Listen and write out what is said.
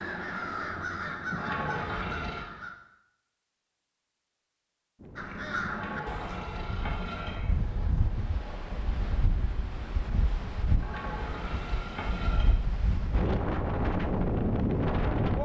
(no speech)